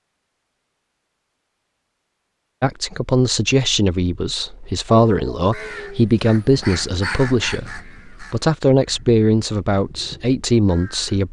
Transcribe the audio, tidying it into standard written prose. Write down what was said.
Acting upon the suggestion of Ebers, his father-in-law, he began business as a publisher. But after an experience of about 18 months, he